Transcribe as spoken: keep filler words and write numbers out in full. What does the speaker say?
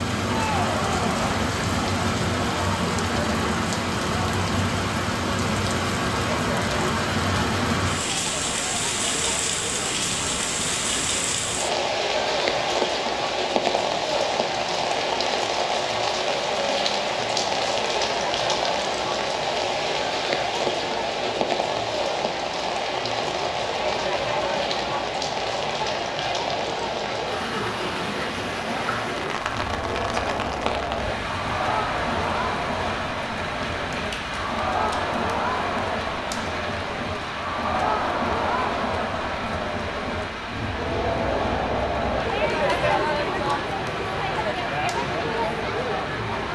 (no speech)